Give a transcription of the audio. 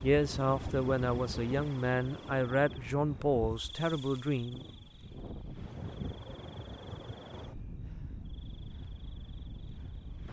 Years after, when I was a young man, I read Jean Paul's Terrible Dream.